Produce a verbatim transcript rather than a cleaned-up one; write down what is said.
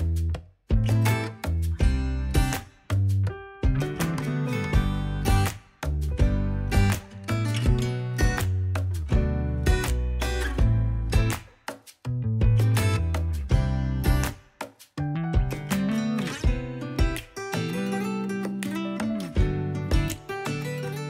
(no speech)